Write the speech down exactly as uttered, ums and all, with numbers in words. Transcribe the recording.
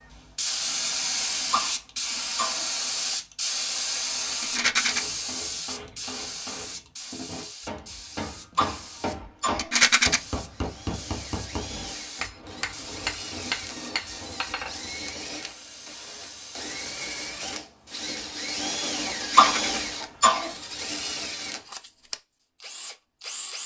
(no speech)